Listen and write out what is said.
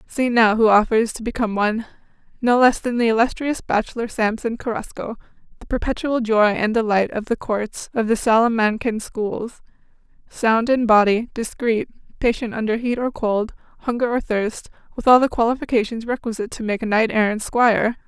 See now who offers to become one. No less than the illustrious Bachelor Samson Carrasco, the perpetual joy and delight of the courts of the Salamancan schools. Sound in body, discreet, patient under heat or cold, hunger or thirst, with all the qualifications requisite to make a knight-errant squire.